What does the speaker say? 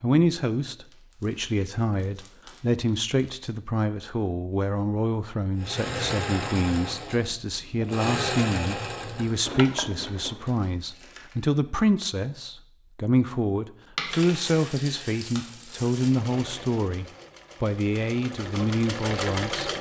And when his host, richly attired, led him straight to the private hall where on royal thrones sat the 7 queens, dressed as he had last seen them, he was speechless with surprise, until the princess, coming forward, threw herself at his feet and told him the whole story, by the aid of the 1,000,000 gold lights